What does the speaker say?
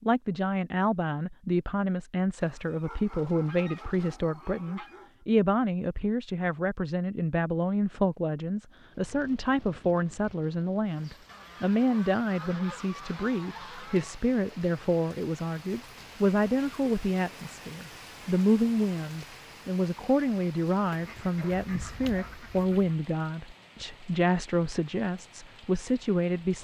Like the giant Alban, the eponymous ancestor of a people who invaded prehistoric Britain, Eabani appears to have represented in Babylonian folk legends a certain type of foreign settlers in the land. A man died when he ceased to breathe. His spirit, therefore, it was argued, was identical with the atmosphere, the moving wind, and was accordingly derived from the atmospheric or wind god, which, Jastrow suggests, was situated beside